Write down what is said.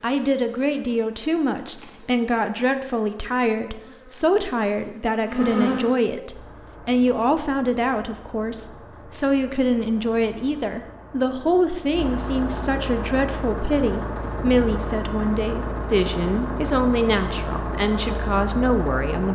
I did a great deal too much and got dreadfully tired, so tired that I couldn't enjoy it. And you all found it out, of course, so you couldn't enjoy it either. The whole thing seems such a dreadful pity, Milly said one day. Decision is only natural and should cause no worry on the